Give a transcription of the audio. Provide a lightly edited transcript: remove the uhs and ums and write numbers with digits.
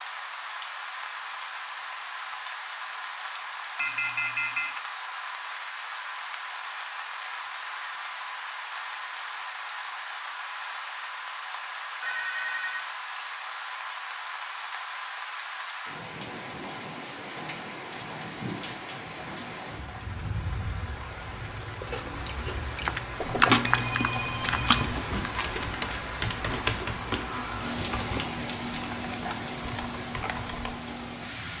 (no speech)